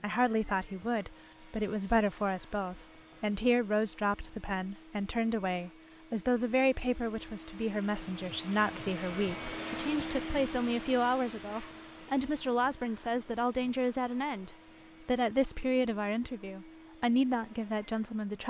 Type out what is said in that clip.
I hardly thought he would, but it was better for us both. And here Rose dropped the pen and turned away, as though the very paper which was to be her messenger should not see her weep. The change took place only a few hours ago, and Mr. Losberne says that all danger is at an end. That at this period of our interview, I need not give that gentleman the trouble